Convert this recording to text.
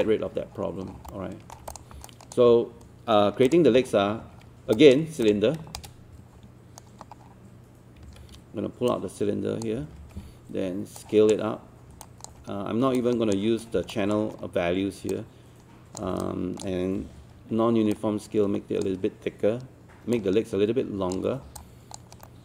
get rid of that problem. All right. So creating the legs are, again, cylinder. I'm going to pull out the cylinder here, then scale it up. I'm not even going to use the channel values here. And non-uniform scale, make it a little bit thicker, make the legs a little bit longer.